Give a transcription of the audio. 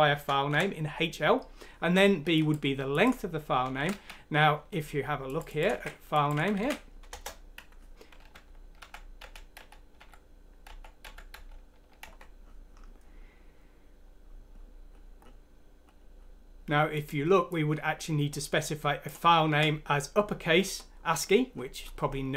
a file name in HL, and then B would be the length of the file name. Now if you have a look here at file name here, now if you look, we would actually need to specify a file name as uppercase ASCII, which is probably